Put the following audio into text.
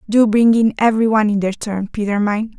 Do bring in everyone in their turn, Petermine.